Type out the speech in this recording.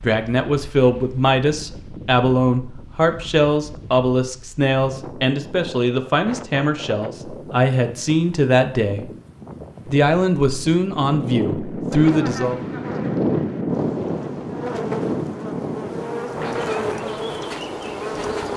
Dragnet was filled with Midas, abalone, harp shells, obelisk snails, and especially the finest hammer shells I had seen to that day. The island was soon on view through the dissolved.